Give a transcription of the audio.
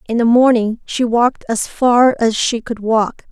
In the morning, she walked as far as she could walk.